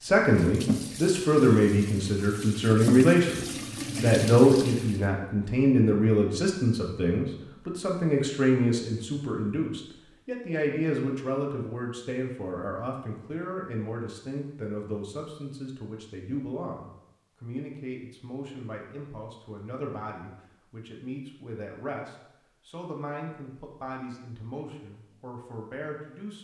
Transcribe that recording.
Secondly, this further may be considered concerning relations, that though it be not contained in the real existence of things, but something extraneous and superinduced, yet the ideas which relative words stand for are often clearer and more distinct than of those substances to which they do belong, communicate its motion by impulse to another body which it meets with at rest, so the mind can put bodies into motion, or forbear to do so